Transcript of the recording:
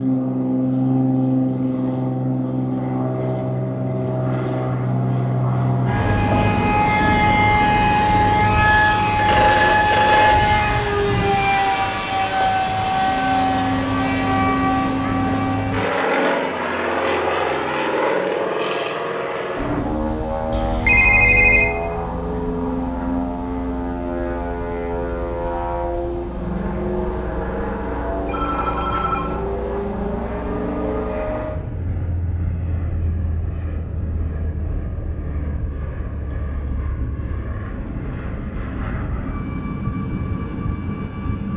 (no speech)